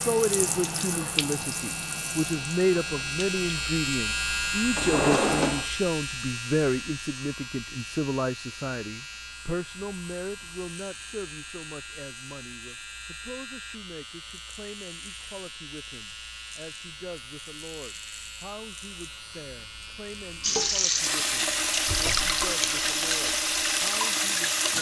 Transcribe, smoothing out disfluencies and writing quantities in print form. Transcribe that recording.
So it is with human felicity, which is made up of many ingredients, each of which may be shown to be very insignificant in civilized society. Personal merit will not serve you so much as money will. Suppose a shoemaker should claim an equality with him, as he does with a lord. How he would fare, claim an equality with him, as he does with a lord. How he would fare.